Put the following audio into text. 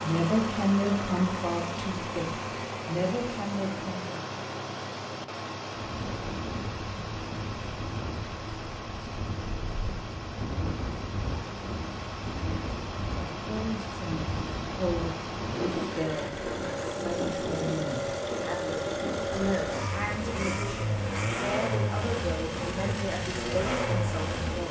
Never can they come far too quick. Never can they come.